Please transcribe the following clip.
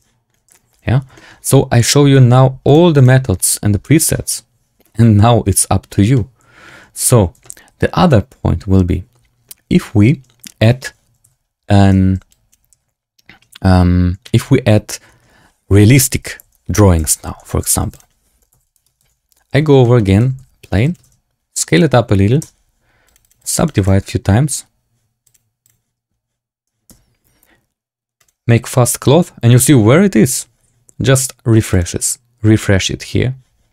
Yeah, so I show you now all the methods and the presets, and now it's up to you. So the other point will be, if we add realistic drawings now, for example, I go over again, plane, scale it up a little, subdivide a few times, make fast cloth, and you see where it is. Just refresh it here,